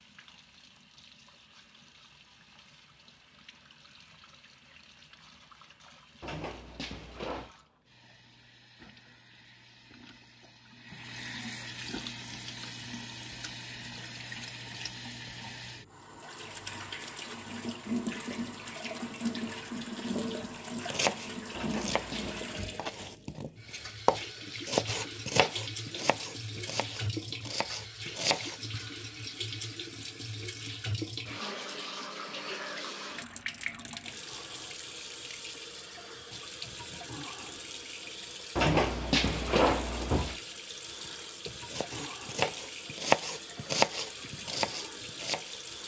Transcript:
(no speech)